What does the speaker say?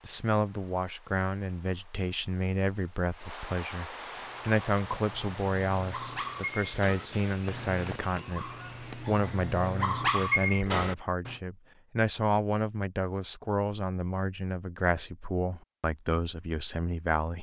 The smell of the washed ground and vegetation made every breath of pleasure, and I found Calypso Borealis, the first I had seen on this side of the continent, one of my darlings, with any amount of hardship, and I saw one of my Douglas squirrels on the margin of a grassy pool, like those of Yosemite Valley.